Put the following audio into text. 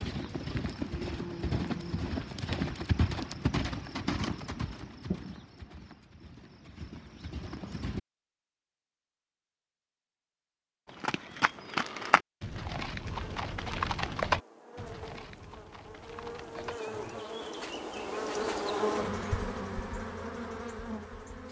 (no speech)